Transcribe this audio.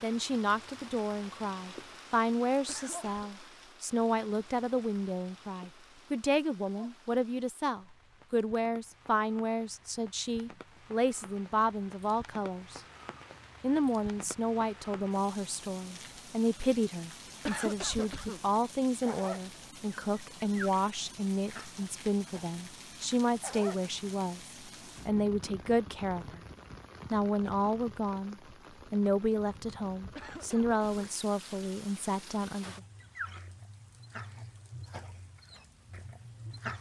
Then she knocked at the door and cried, "Fine wares to sell." Snow White looked out of the window and cried, "Good day, good woman, what have you to sell?" "Good wares, fine wares," said she, "laces and bobbins of all colors." In the morning Snow White told them all her story, and they pitied her, and said that she would keep all things in order, and cook and wash and knit and spin for them. She might stay where she was, and they would take good care of her. Now when all were gone, and nobody left at home, Cinderella went sorrowfully and sat down under the